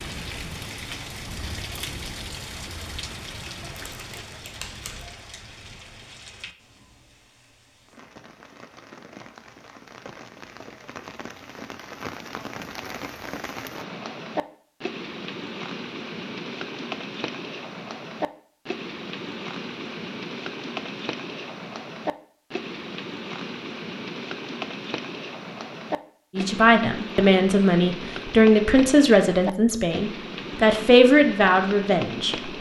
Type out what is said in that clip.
To buy them, demands of money during the prince's residence in Spain, that favorite vowed revenge.